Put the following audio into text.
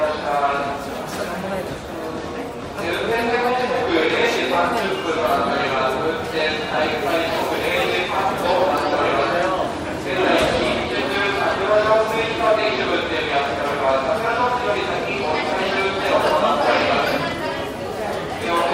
(no speech)